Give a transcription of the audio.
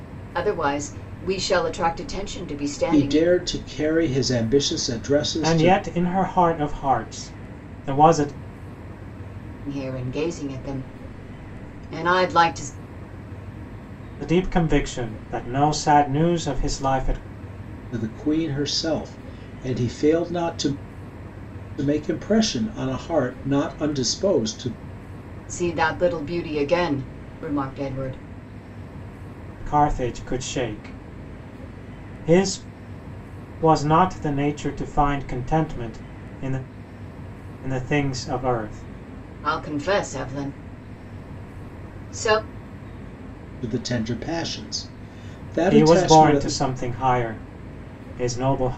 Otherwise, we shall attract attention to be standing. He dared to carry his ambitious addresses and yet in her heart of hearts, there was it here and gazing at them. And I'd like to... The deep conviction that no sad news of his life had... to the Queen herself, and he failed not to make impression on a heart not undisposed to... See that little beauty again, remarked Edward. Carthage could shake. His was not the nature to find contentment in the things of earth. I'll confess, Evelyn. So? To the tender passions. He was born to something higher. His noble